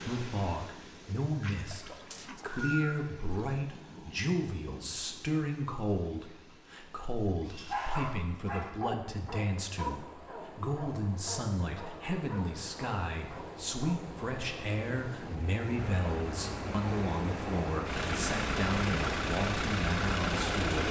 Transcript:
No fog, no mist, clear, bright, jovial, stirring cold. Cold, piping for the blood to dance to. Golden sunlight, heavenly sky, sweet fresh air, merry bells. Bundle on the floor and sat down in a quality manner on a stool.